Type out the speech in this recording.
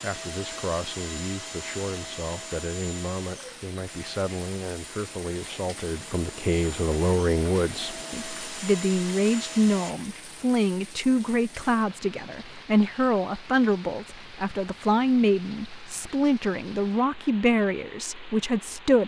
after this cross is used to assure himself that at any moment he might be settling and fearfully assaulted from the caves of the lowering woods. Did the enraged gnome fling 2 great clouds together and hurl a thunderbolt after the flying maiden, splintering the rocky barriers which had stood